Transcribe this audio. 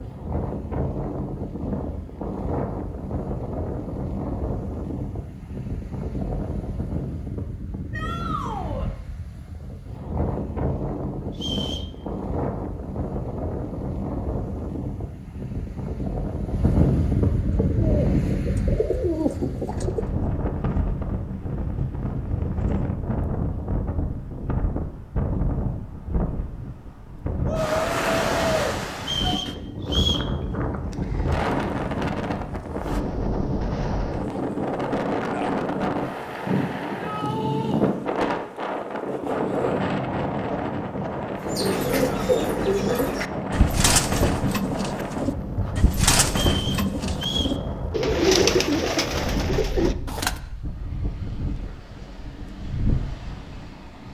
(no speech)